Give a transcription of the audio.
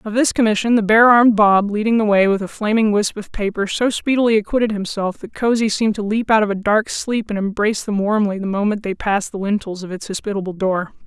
Of this commission, the bare-armed Bob, leading the way with a flaming wisp of paper, so speedily acquitted himself that Cozy seemed to leap out of a dark sleep and embrace them warmly the moment they passed the lintels of its hospitable door.